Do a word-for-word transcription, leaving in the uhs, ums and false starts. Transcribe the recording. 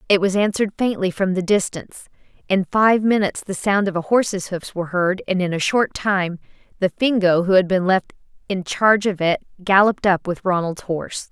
It was answered faintly from the distance. In five minutes the sound of a horse's hoofs were heard, and in a short time the Fingo who had been left in charge of it galloped up with Ronald's horse.